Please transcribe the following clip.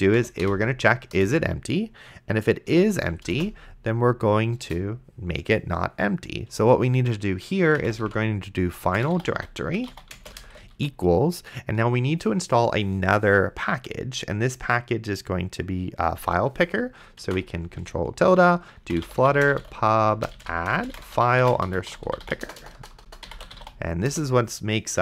do is we're going to check, is it empty? And if it is empty, then we're going to make it not empty. So what we need to do here is we're going to do final directory equals, and now we need to install another package, and this package is going to be file picker. So we can control tilde, do flutter pub add file underscore picker. And this is what makes